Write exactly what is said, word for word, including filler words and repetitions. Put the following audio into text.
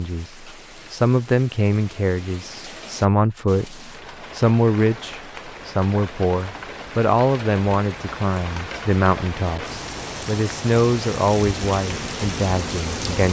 Some of them came in carriages, some on foot, some were rich, some were poor, but all of them wanted to climb to the mountain tops, where the snows are always white and dazzling against